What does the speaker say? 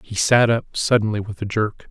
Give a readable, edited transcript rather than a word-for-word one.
He sat up suddenly with a jerk.